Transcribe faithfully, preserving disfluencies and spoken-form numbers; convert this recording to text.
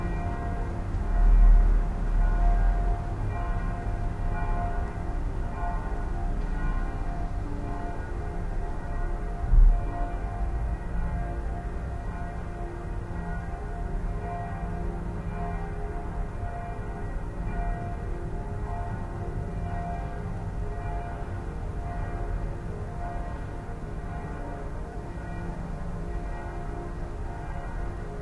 (no speech)